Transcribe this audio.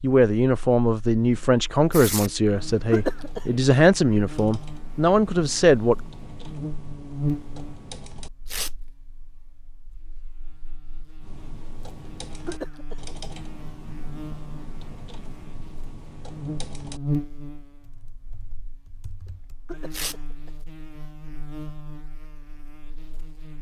You wear the uniform of the new French conquerors, monsieur, said he. It is a handsome uniform. No one could have said what...